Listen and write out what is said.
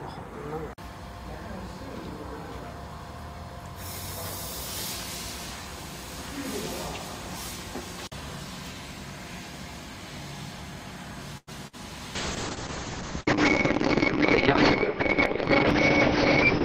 (no speech)